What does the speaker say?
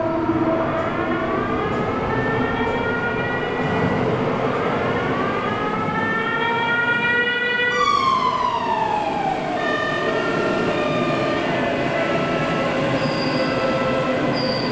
(no speech)